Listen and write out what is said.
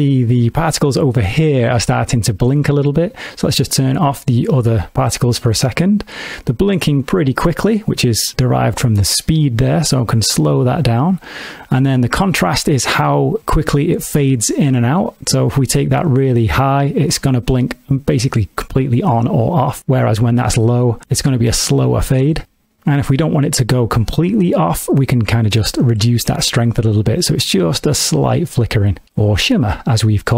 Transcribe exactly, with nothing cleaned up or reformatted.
the particles over here are starting to blink a little bit. So let's just turn off the other particles for a second. They're blinking pretty quickly, which is derived from the speed there, so I can slow that down. And then the contrast is how quickly it fades in and out. So if we take that really high, it's going to blink basically completely on or off, whereas when that's low, it's going to be a slower fade. And if we don't want it to go completely off, we can kind of just reduce that strength a little bit. So it's just a slight flickering, or shimmer as we've called it.